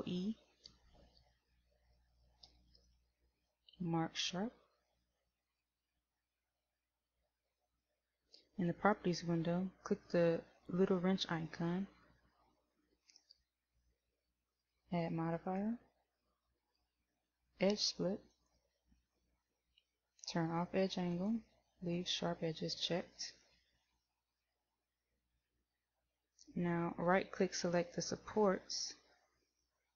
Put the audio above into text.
E, mark sharp. In the properties window, click the little wrench icon, add modifier, edge split, turn off edge angle, leave sharp edges checked. Now right click, select the supports,